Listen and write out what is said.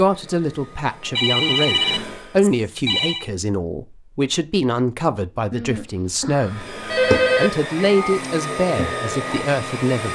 spotted a little patch of young rape, only a few acres in all, which had been uncovered by the drifting snow, and had laid it as bare as if the earth had never